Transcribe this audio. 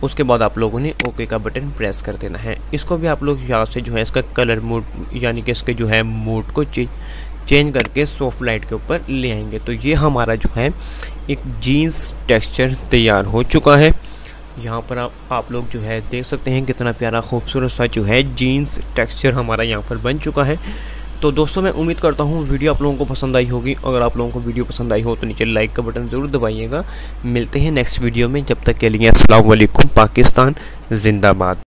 उसके बाद आप लोगों ने ओके का बटन प्रेस कर देना है। इसको भी आप लोग यहाँ से जो है इसका कलर मोड यानी कि इसके जो है मोड को चेंज करके सॉफ्ट लाइट के ऊपर ले आएंगे। तो ये हमारा जो है एक जीन्स टेक्सचर तैयार हो चुका है। यहाँ पर आप लोग जो है देख सकते हैं कितना प्यारा खूबसूरत सा जो है जीन्स टेक्सचर हमारा यहाँ पर बन चुका है। तो दोस्तों मैं उम्मीद करता हूँ वीडियो आप लोगों को पसंद आई होगी। अगर आप लोगों को वीडियो पसंद आई हो तो नीचे लाइक का बटन ज़रूर दबाइएगा। मिलते हैं नेक्स्ट वीडियो में, जब तक के लिए अस्सलाम वालेकुम। पाकिस्तान जिंदाबाद।